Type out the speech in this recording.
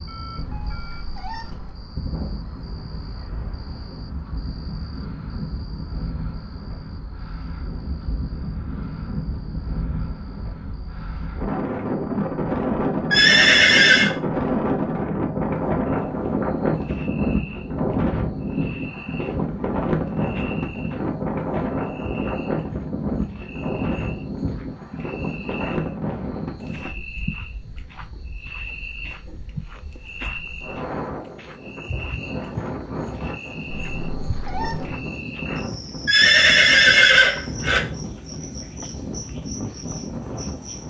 (no speech)